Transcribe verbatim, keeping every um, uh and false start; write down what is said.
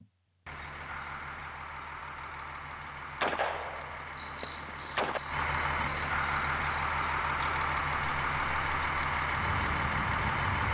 (no speech)